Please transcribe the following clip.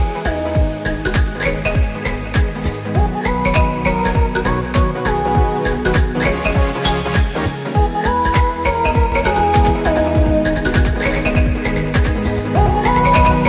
(no speech)